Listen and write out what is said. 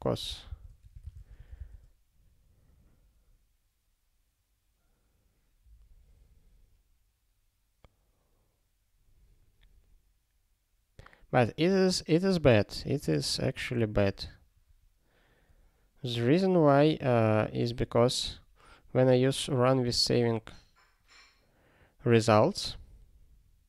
cos. But it is bad. It is actually bad. The reason why is because when I use run with saving results,